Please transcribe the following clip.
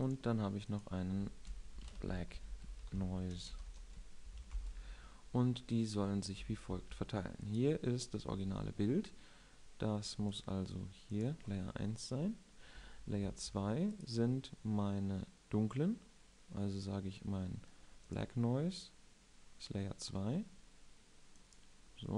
Und dann habe ich noch einen Black Noise. Und die sollen sich wie folgt verteilen. Hier ist das originale Bild. Das muss also hier Layer 1 sein. Layer 2 sind meine dunklen. Also sage ich mein Black Noise ist Layer 2.